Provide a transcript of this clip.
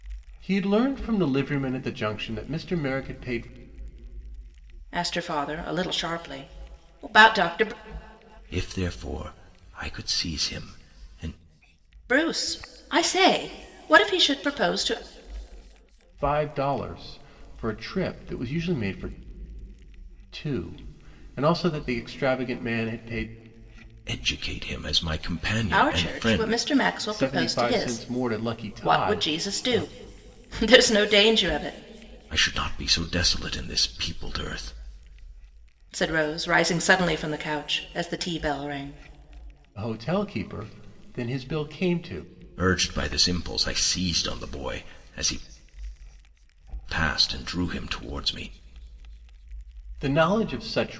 He had learned from the liveryman at the junction that Mr. Merrick had paid... asked her father, a little sharply. About Dr. If, therefore, I could seize him and... Bruce, I say, what if he should propose to... $5 for a trip that was usually made for 2, and also that the extravagant man had paid... Educate him as my companion and church, friend. What Mr. Maxwell proposed to his. 75 cents more to Lucky Todd. What would Jesus do? There's no danger of it. I should not be so desolate in this peopled earth, said Rose, rising suddenly from the couch as the tea bell rang. A hotel keeper, then his bill came to. Urged by this impulse, I seized on the boy as he passed and drew him towards me. The knowledge of such